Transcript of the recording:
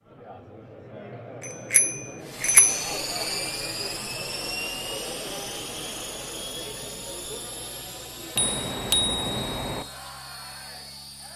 (no speech)